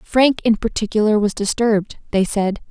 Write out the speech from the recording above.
Frank in particular was disturbed, they said.